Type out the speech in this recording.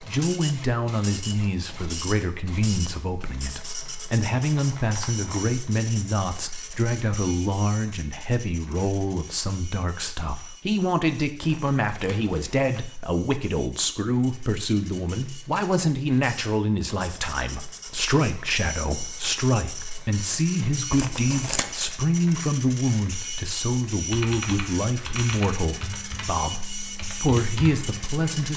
Joe went down on his knees for the greater convenience of opening it, and having unfastened a great many knots, dragged out a large and heavy roll of some dark stuff. "He wanted to keep 'em after he was dead, a wicked old screw," pursued the woman. "Why wasn't he natural in his lifetime? Strike, Shadow, strike, and see his good deeds springing from the wound to sow the world with life immortal, Bob, for he is the pleasantest